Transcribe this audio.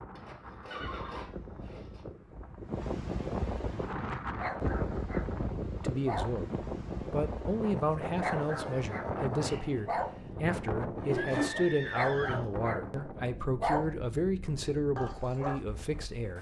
To be absorbed, but only about half an ounce measure had disappeared after it had stood an hour in the water. I procured a very considerable quantity of fixed air